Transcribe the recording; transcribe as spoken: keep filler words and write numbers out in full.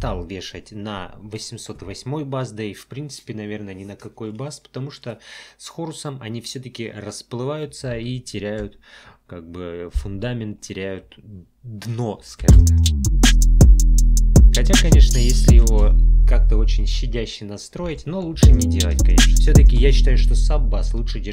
стал вешать на восемьсот восьмой бас, да и в принципе, наверное, ни на какой бас, потому что с Хорусом они все-таки расплываются и теряют как бы фундамент, теряют дно, скажем так. Хотя, конечно, если его как-то очень щадяще настроить, но лучше не делать, конечно. Все-таки я считаю, что саб-бас лучше держать.